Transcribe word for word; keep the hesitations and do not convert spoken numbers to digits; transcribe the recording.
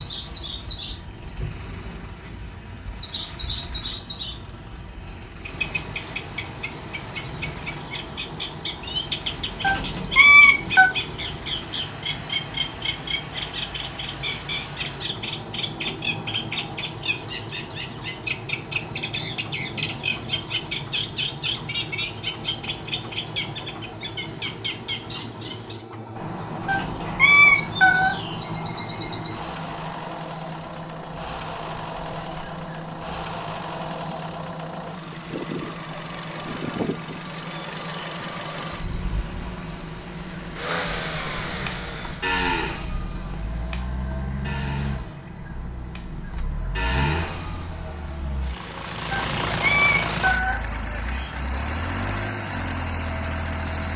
(no speech)